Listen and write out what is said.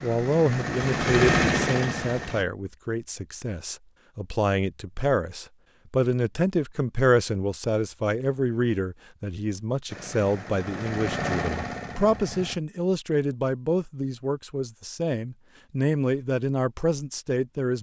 Boileau had imitated the same satire with great success, applying it to Paris; but an attentive comparison will satisfy every reader that he is much excelled by the English Judah. The proposition illustrated by both these works was the same, namely, that in our present state there is